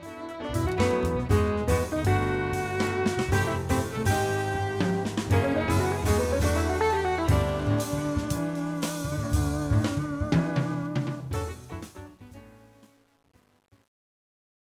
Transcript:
(no speech)